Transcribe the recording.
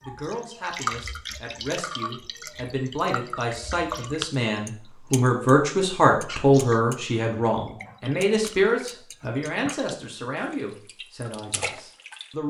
The girl's happiness at rescue had been blighted by sight of this man whom her virtuous heart told her she had wronged. "And may the spirits of your ancestors surround you," said Eyeglass. The